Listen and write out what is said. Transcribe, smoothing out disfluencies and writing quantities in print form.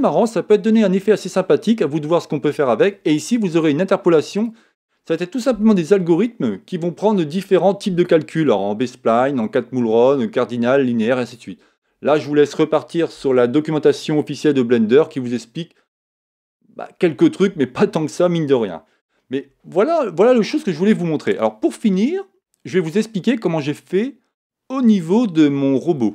marrant, ça peut donner un effet assez sympathique, à vous de voir ce qu'on peut faire avec. Et ici, vous aurez une interpolation. Ça va être tout simplement des algorithmes qui vont prendre différents types de calculs, alors en B-spline, en 4 moule run, cardinal, linéaire, et ainsi de suite. Là, je vous laisse repartir sur la documentation officielle de Blender qui vous explique quelques trucs, mais pas tant que ça, mine de rien. Mais voilà les choses que je voulais vous montrer. Alors pour finir, je vais vous expliquer comment j'ai fait au niveau de mon robot.